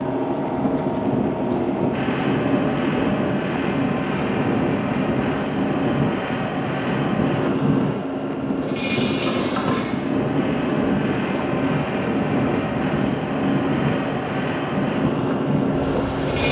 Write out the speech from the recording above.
(no speech)